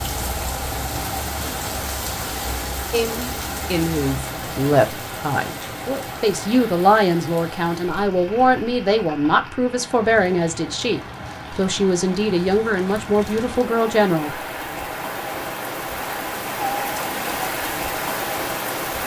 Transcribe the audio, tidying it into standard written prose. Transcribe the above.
Aim in his left eye. Face you the lions, Lord Count, and I will warrant me they will not prove as forbearing as did she, though she was indeed a younger and much more beautiful girl general.